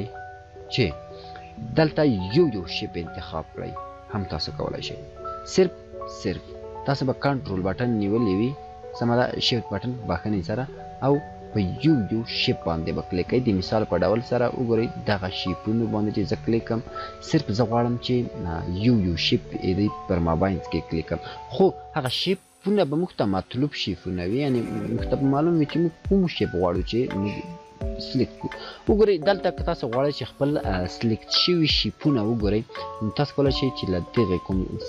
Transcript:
چې دلته یو شپ انتخاب کړئ هم تاسو کولای شئ صرف تاسو به کنټرول بټن نیولې وي سمدا شیفت بټن بخنې سره او په یو شپ باندې به کلیک کړئ د مثال په ډول سره وګورئ دغه شیپونو باندې چې زه کلیک کوم صرف زه غواړم چې یو شپ دې پر ماباینس کې کلیک کوم خو هغه شیپونه به موږ ته مطلوب شیپونه وي یعنی موږ ته معلوم وي چې موږ کوم شیپ غواړو چې سلیکټ کړو وګورئ دلته که تاسو غواړئ چې خپل سلیکټ شوي شیپونه وګورئ نو تاسو کولی شئ چې له دغې کوم